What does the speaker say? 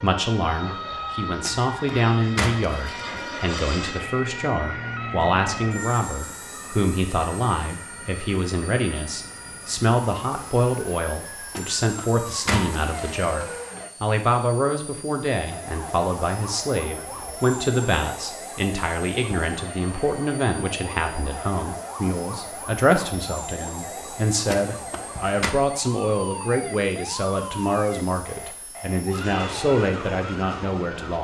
Much alarmed, he went softly down into the yard, and going to the first jar, while asking the robber, whom he thought alive, if he was in readiness, smelled the hot boiled oil, which sent forth steam out of the jar. Ali Baba rose before day, and followed by his slave, went to the baths, entirely ignorant of the important event which had happened at home. Mules addressed himself to him, and said, "I have brought some oil a great way to sell at tomorrow's market, and it is now so late that I do not know where to lodge.